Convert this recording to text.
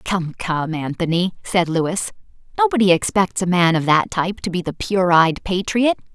"Come, Anthony," said Louis. "Nobody expects a man of that type to be the pure-eyed patriot.